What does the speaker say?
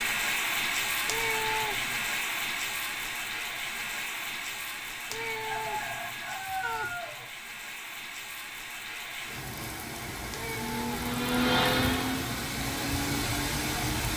(no speech)